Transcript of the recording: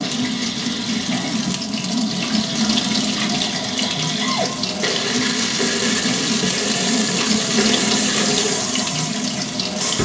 (no speech)